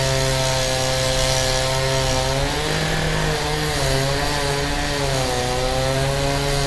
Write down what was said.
(no speech)